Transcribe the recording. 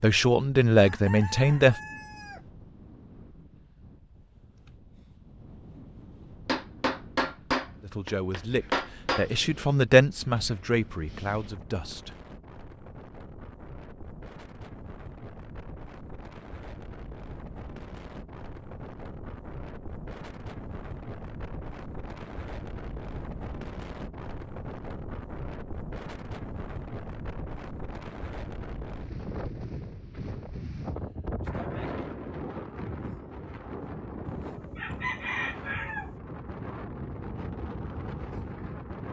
Though shortened in leg, they maintained their... Little Joe was licked. There issued from the dense mass of drapery clouds of dust.